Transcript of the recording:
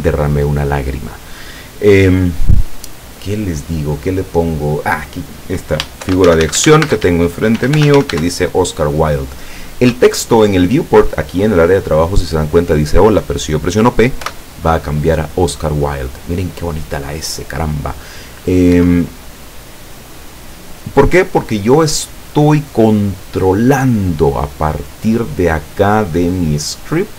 derramé una lágrima. ¿Qué les digo? ¿Qué le pongo? Aquí esta figura de acción que tengo enfrente mío que dice Oscar Wilde. El texto en el viewport, aquí en el área de trabajo, si se dan cuenta, dice hola, pero si yo presiono P, va a cambiar a Oscar Wilde. Miren qué bonita la S, caramba. ¿Por qué? Porque yo estoy controlando a partir de acá de mi script